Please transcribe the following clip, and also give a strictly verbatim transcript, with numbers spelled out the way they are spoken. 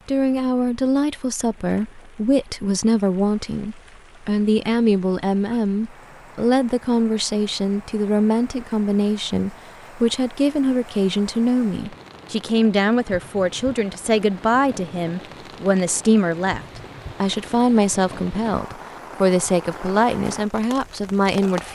During our delightful supper, wit was never wanting, and the amiable M M led the conversation to the romantic combination which had given her occasion to know me. She came down with her four children to say goodbye to him when the steamer left. I should find myself compelled, for the sake of politeness and perhaps of my inward